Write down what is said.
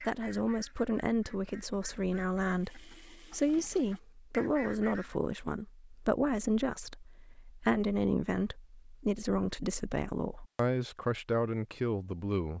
that has almost put an end to wicked sorcery in our land. So you see, the law is not a foolish one, but wise and just. And in any event, it is wrong to disobey our law. Eyes crushed out and killed the blue.